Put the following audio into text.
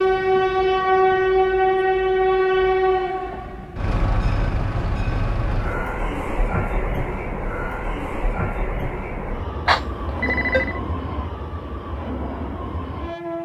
(no speech)